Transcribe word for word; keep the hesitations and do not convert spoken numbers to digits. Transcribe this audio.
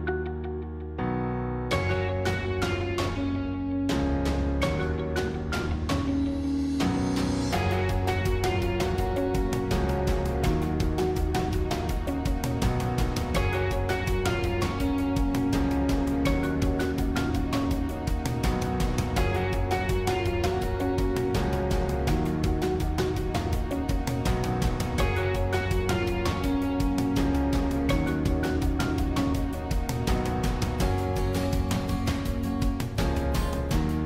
(no speech)